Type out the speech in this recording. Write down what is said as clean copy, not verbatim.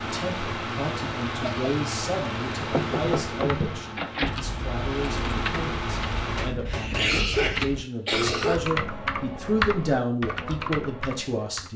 Attempt practically to raise suddenly to the highest elevation his flatterers and opponents, and upon the first occasion of displeasure, he threw them down with equal impetuosity.